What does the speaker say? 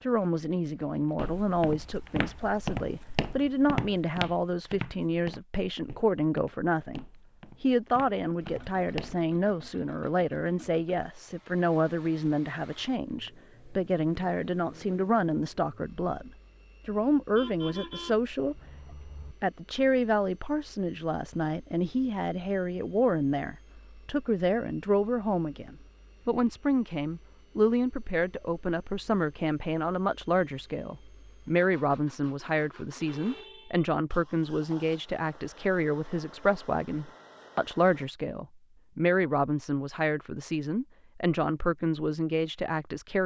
Jerome was an easygoing mortal, and always took things placidly, but he did not mean to have all those 15 years of patient courting go for nothing. He had thought Anne would get tired of saying no sooner or later, and say yes, if for no other reason than to have a change, but getting tired did not seem to run in the Stockard blood. Jerome Irving was at the social at the Cherry Valley Parsonage last night, and he had Harriet Warren there. Took her there and drove her home again. But when spring came, Lillian prepared to open up her summer campaign on a much larger scale. Mary Robinson was hired for the season, and John Perkins was engaged to act as carrier with his express wagon. Much larger scale. Mary Robinson was hired for the season, and John Perkins was engaged to act as carrier